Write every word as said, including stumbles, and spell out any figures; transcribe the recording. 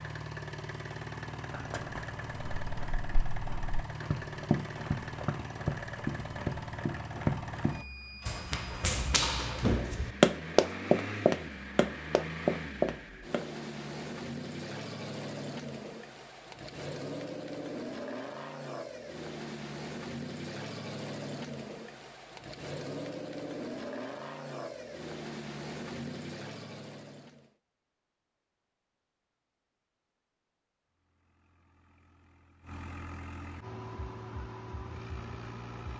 (no speech)